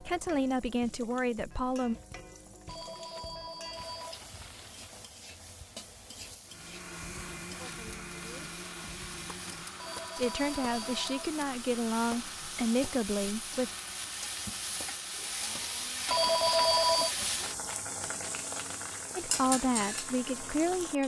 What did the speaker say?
Catalina began to worry that Paulo It turned out that she could not get along amicably with all that. We could clearly hear